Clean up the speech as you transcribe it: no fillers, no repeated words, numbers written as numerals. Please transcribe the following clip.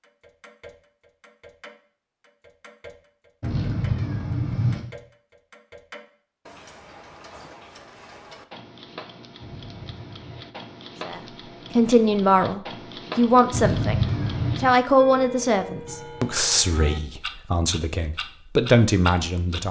Continued Moral. You want something. Shall I call one of the servants? 3, answered the king. But don't imagine that